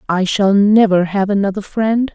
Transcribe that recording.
I shall never have another friend.